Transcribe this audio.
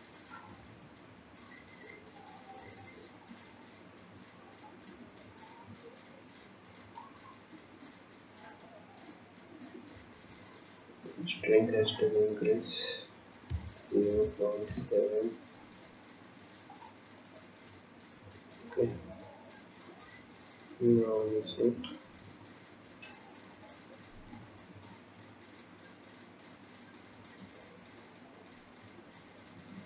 Strength has to increase 0.7. Okay, now is it.